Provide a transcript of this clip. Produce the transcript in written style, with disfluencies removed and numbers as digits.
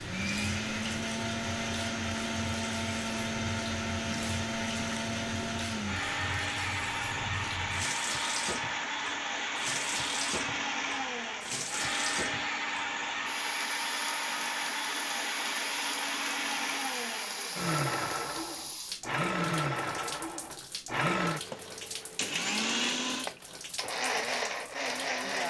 (no speech)